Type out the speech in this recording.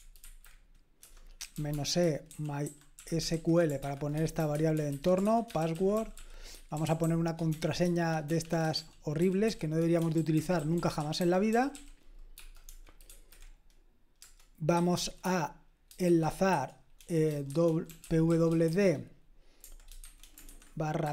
-e MySQL para poner esta variable de entorno, password. Vamos a poner una contraseña de estas horribles que no deberíamos de utilizar nunca jamás en la vida. Vamos a enlazar pwd